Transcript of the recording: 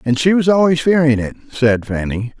and she was always fearing it," said Fanny.